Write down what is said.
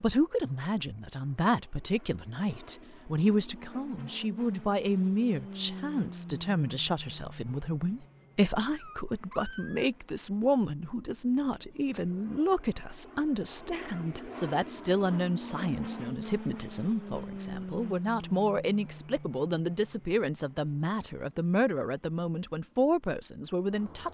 But who could imagine that on that particular night, when he was to come, she would by a mere chance determine to shut herself in with her women? If I could but make this woman, who does not even look at us, understand. So that still unknown science known as hypnotism, for example, were not more inexplicable than the disappearance of the matter of the murderer at the moment when 4 persons were within touch